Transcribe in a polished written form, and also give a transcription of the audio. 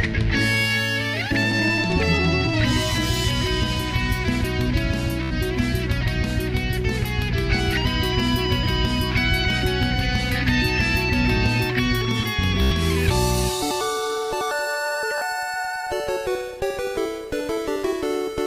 (no speech)